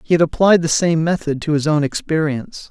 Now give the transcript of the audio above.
He had applied the same method to his own experience.